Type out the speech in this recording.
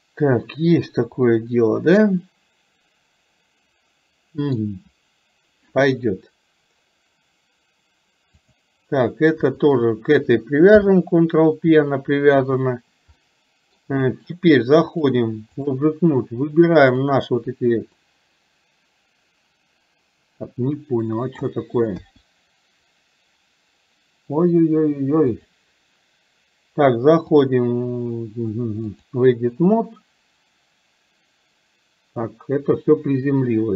Так, есть такое дело, да? Угу. Пойдет. Так, это тоже к этой привяжем. Ctrl-P, она привязана. Теперь заходим в Object, выбираем наши вот эти... Так, не понял, а что такое? Ой-ой-ой-ой. Так, заходим в Edit Mode. Так, это все приземлилось.